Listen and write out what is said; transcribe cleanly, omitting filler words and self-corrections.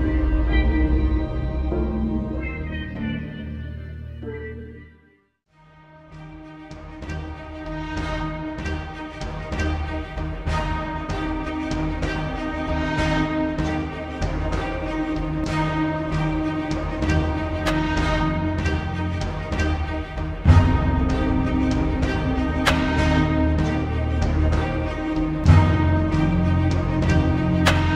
(no speech)